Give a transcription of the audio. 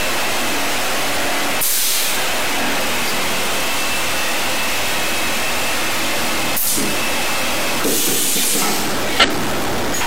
(no speech)